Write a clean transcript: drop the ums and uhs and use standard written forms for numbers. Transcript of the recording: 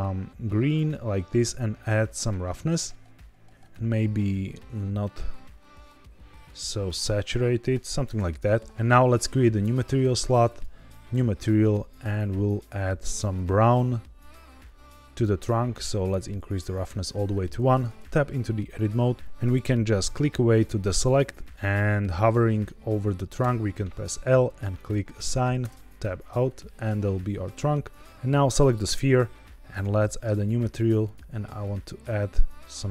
green like this and add some roughness. Maybe not so saturated, something like that. And now let's create a new material slot, new material, and we'll add some brown to the trunk. So let's increase the roughness all the way to 1, tap into the edit mode, and we can just click away to deselect, and hovering over the trunk we can press L and click assign, tab out, and there'll be our trunk. And now select the sphere and let's add a new material, and I want to add some